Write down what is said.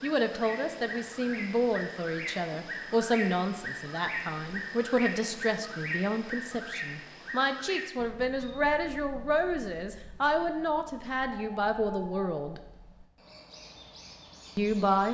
You would have told us that we seemed born for each other, or some nonsense of that kind, which would have distressed me beyond conception. My cheeks would have been as red as your roses. I would not have had you by for the world. You by